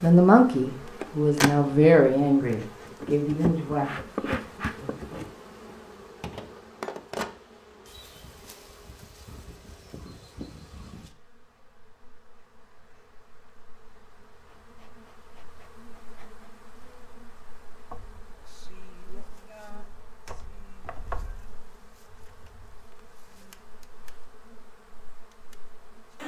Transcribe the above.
Then the monkey, who was now very angry, gave the image a whack.